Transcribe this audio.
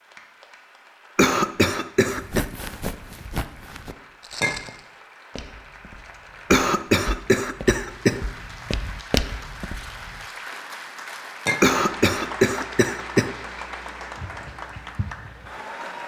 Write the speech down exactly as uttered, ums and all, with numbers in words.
(no speech)